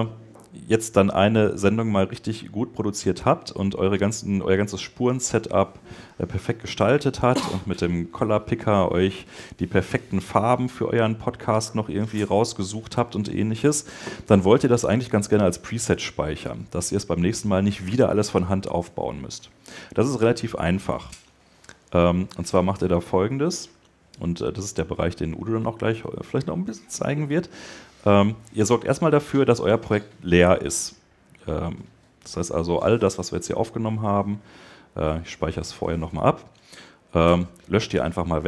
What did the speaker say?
jetzt dann eine Sendung mal richtig gut produziert habt und euer ganzes Spuren-Setup perfekt gestaltet hat und mit dem Color-Picker euch die perfekten Farben für euren Podcast noch irgendwie rausgesucht habt und ähnliches, dann wollt ihr das eigentlich ganz gerne als Preset speichern, dass ihr es beim nächsten Mal nicht wieder alles von Hand aufbauen müsst. Das ist relativ einfach. Und zwar macht ihr da Folgendes, und das ist der Bereich, den Udo dann auch gleich vielleicht noch ein bisschen zeigen wird. Ihr sorgt erstmal dafür, dass euer Projekt leer ist. Das heißt also, all das, was wir jetzt hier aufgenommen haben, ich speichere es vorher nochmal ab, löscht ihr einfach mal weg.